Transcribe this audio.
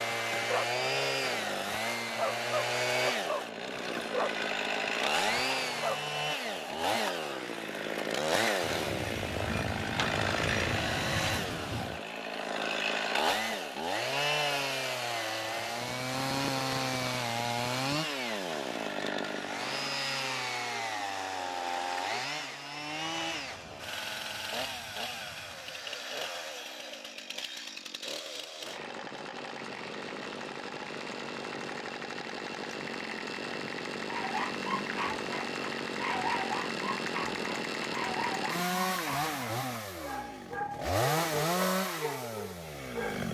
(no speech)